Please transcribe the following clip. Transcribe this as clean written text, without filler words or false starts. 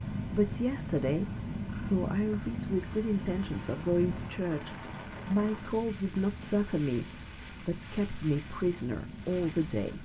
But yesterday, though I arose with good intentions of going to church, my cold would not succor me, but kept me prisoner all the day.